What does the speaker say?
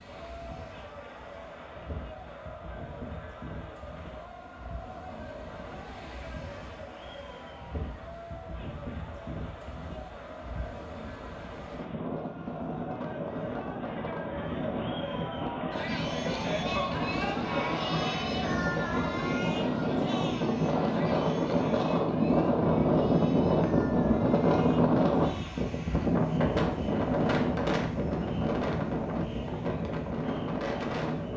(no speech)